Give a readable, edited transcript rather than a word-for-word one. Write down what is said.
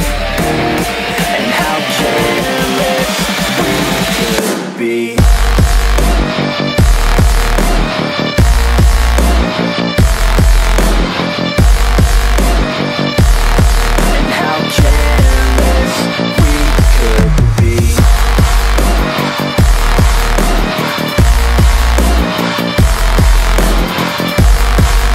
And how careless we could be.